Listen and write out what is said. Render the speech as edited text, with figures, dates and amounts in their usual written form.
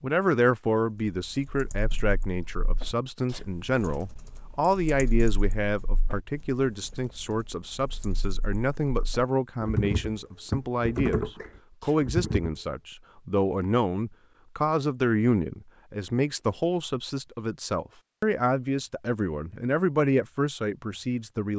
Whatever therefore be the secret abstract nature of substance in general, all the ideas we have of particular distinct sorts of substances are nothing but several combinations of simple ideas, coexisting in such, though unknown, cause of their union, as makes the whole subsist of itself. Very obvious to everyone, and everybody at first sight perceives the